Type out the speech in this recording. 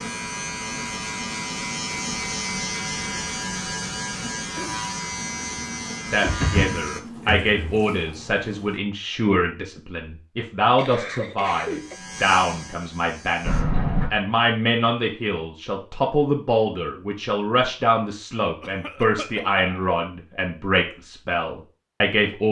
That together I gave orders such as would ensure discipline. If thou dost survive, down comes my banner, and my men on the hill shall topple the boulder which shall rush down the slope and burst the iron rod and break the spell. I gave orders